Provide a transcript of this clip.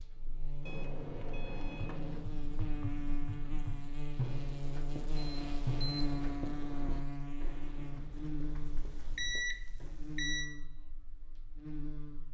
(no speech)